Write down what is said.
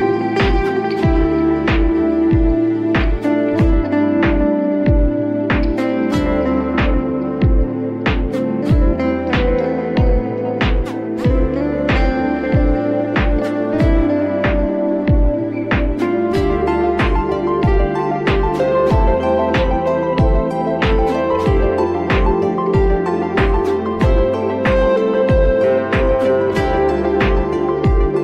(no speech)